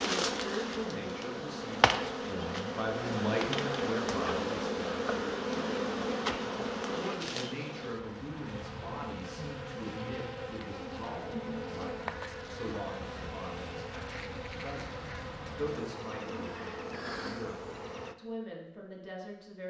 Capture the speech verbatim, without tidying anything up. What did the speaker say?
spiritual nature of the seed was formed by the enlightenment whereby it was done. The nature of the luminous body seemed to admit that it was probably light, so long as the body was actually present, though this might indicate a miracle. Women from the desert to